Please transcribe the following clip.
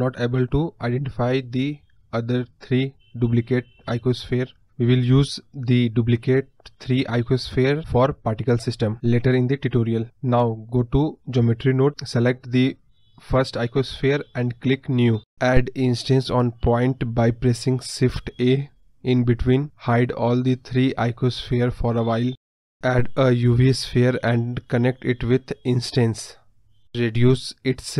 not able to identify the other 3 duplicate icosphere, we will use the duplicate 3 icosphere for particle system later in the tutorial. Now go to geometry node, select the first icosphere and click new. Add instance on point by pressing Shift A. In between, hide all the 3 icosphere for a while. Add a UV sphere and connect it with instance. Reduce its